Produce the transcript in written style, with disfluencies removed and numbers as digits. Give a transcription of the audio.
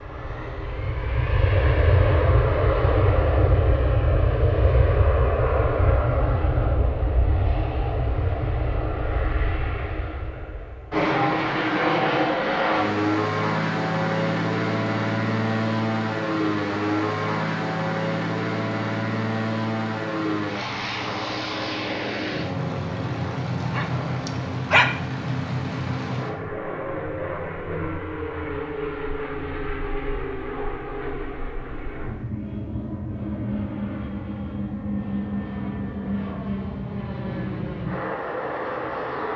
(no speech)